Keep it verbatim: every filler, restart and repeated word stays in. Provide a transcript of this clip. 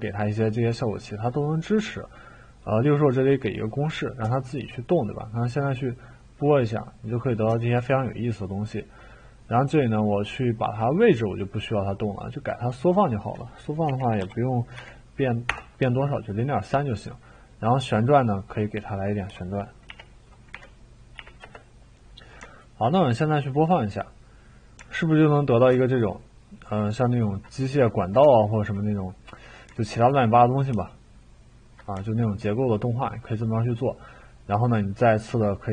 给他一些这些效果器，他都能支持。呃，例如说我这里给一个公式，让他自己去动，对吧？那现在去拨一下，你就可以得到这些非常有意思的东西。然后这里呢，我去把它位置，我就不需要它动了，就改它缩放就好了。缩放的话也不用变变多少，就 零点三 就行。然后旋转呢，可以给它来一点旋转。好，那我们现在去播放一下，是不是就能得到一个这种，嗯、呃，像那种机械管道啊，或者什么那种，就其他乱七八糟的东西吧，啊，就那种结构的动画，可以这么样去做。然后呢，你再次的可以。